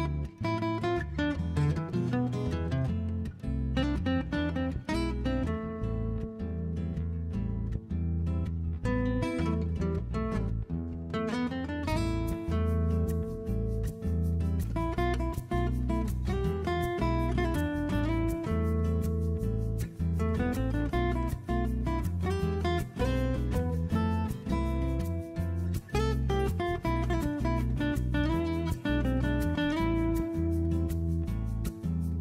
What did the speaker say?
(no speech)